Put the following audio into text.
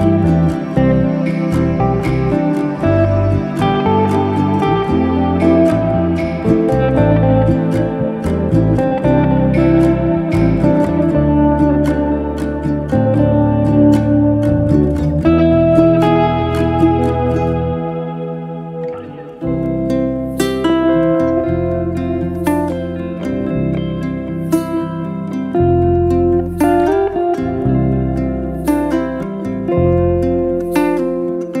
(no speech)